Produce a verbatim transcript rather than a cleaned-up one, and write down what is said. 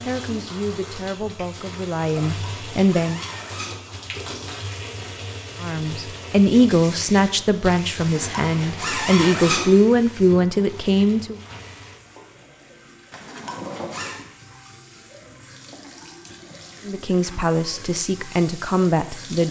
Heracles viewed the terrible bulk of the lion, and then arms. An eagle snatched the branch from his hand, and the eagle flew and flew until it came to the king's palace to seek and to combat the